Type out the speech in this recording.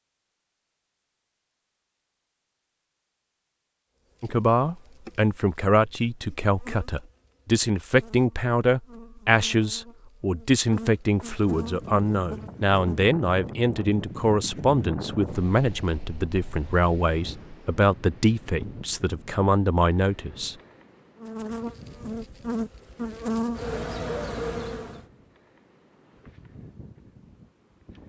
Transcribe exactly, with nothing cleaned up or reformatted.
Nicobar and from Karachi to Calcutta. Disinfecting powder, ashes, or disinfecting fluids are unknown. Now and then I have entered into correspondence with the management of the different railways about the defects that have come under my notice.